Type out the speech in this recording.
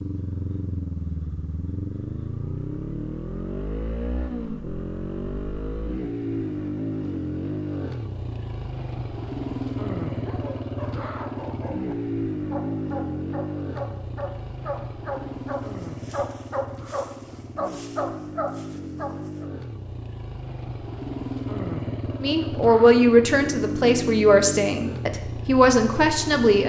Me, or will you return to the place where you are staying? He was unquestionably